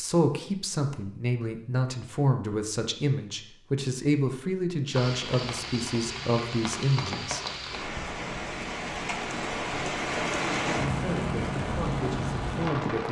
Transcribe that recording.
soul keeps something, namely not informed with such image, which is able freely to judge of the species of these images.